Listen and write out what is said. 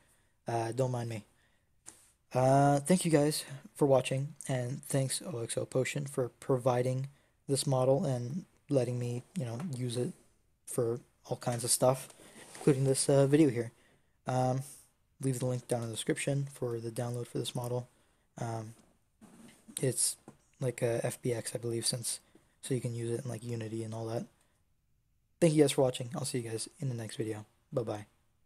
Don't mind me. Thank you guys for watching, and thanks OXO Potion for providing this model and letting me, use it for all kinds of stuff, including this video here. Leave the link down in the description for the download for this model. It's like a FBX, I believe, so you can use it in like Unity and all that. Thank you guys for watching. I'll see you guys in the next video. Bye-bye.